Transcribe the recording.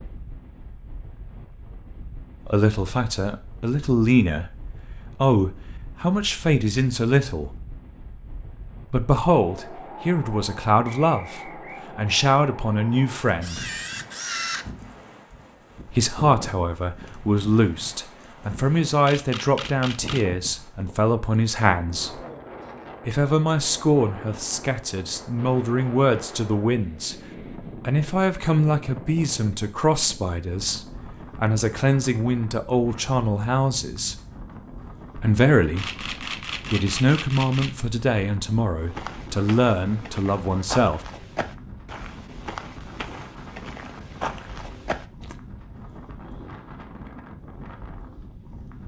A little fatter, a little leaner. Oh, how much fate is in so little! But behold, here it was a cloud of love, and showered upon a new friend. His heart, however, was loosed, and from his eyes there dropped down tears, and fell upon his hands. If ever my scorn hath scattered mouldering words to the winds, and if I have come like a besom to cross spiders, and as a cleansing wind to old charnel houses, and verily, it is no commandment for today and tomorrow to learn to love oneself.